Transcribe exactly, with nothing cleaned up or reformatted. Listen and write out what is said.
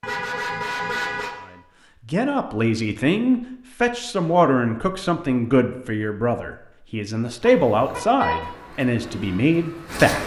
Get up, lazy thing. Fetch some water and cook something good for your brother. He is in the stable outside and is to be made fat.